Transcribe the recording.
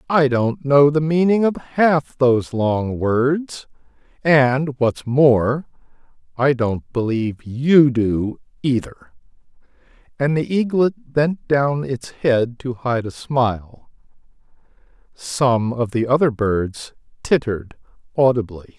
I don't know the meaning of half those long words. And, what's more, I don't believe you do either." And the eaglet bent down its head to hide a smile. Some of the other birds tittered audibly.